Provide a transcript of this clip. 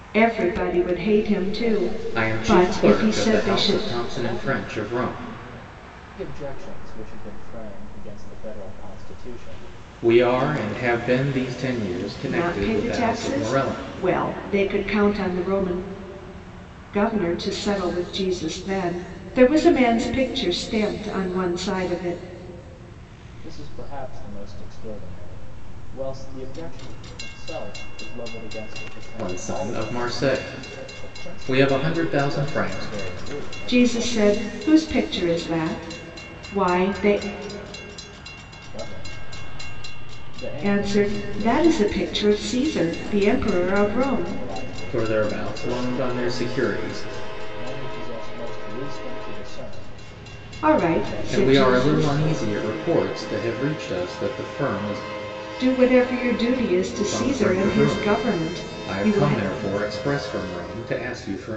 Everybody would hate him too. I am chief clerk of the House of Thompson and French of Rome. The objections which have been framed against the federal constitution. We are and have been these 10 years connected with the House of Morella. Well, they could count on the Roman governor to settle with Jesus then. There was a man's picture stamped on one side of it. This is perhaps the most extraordinary. Whilst the objection itself is leveled against it. One son of Marseille. We have 100,000 francs. Jesus said, "Whose picture is that?" Why, they answered, "That is a picture of Caesar, the emperor of Rome." For thereabouts loaned on their securities. All right, and we are a little uneasy at reports that have reached us that the firm is... Do whatever your duty is to Caesar and his government. I have come, therefore, express from Rome to ask you for